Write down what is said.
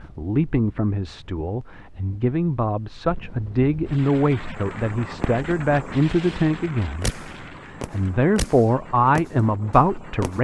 leaping from his stool and giving Bob such a dig in the waistcoat that he staggered back into the tank again. And therefore I am about to